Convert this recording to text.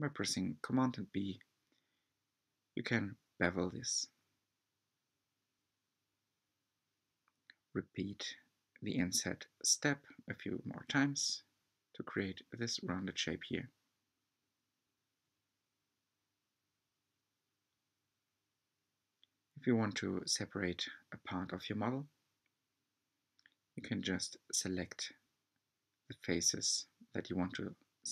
by pressing Command and B, you can bevel this. Repeat the inset step a few more times to create this rounded shape here. If you want to separate a part of your model, you can just select the faces that you want to